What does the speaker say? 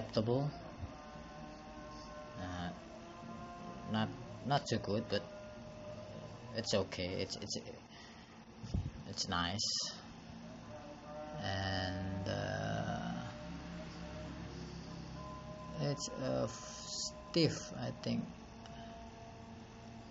acceptable, not too good, but it's okay. It's nice. And it's stiff, I think.